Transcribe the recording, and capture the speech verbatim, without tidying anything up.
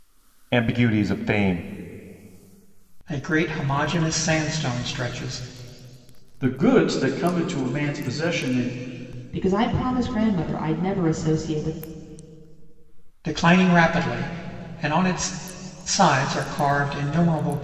Ambiguities of fame. And great homogeneous sandstone stretches. The goods that come into a man's possession and... Because I promised grandmother I'd never associate with... Declining rapidly, and on its sides are carved innumerable